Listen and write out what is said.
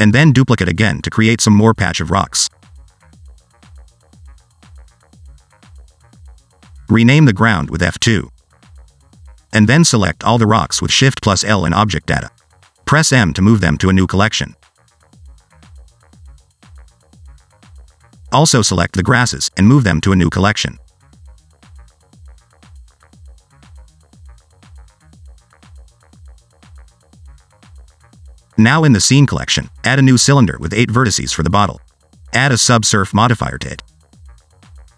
and then duplicate again to create some more patch of rocks. Rename the ground with F2. And then select all the rocks with Shift+L in Object Data. Press M to move them to a new collection. Also select the grasses and move them to a new collection. Now in the scene collection, add a new cylinder with 8 vertices for the bottle. Add a subsurf modifier to it.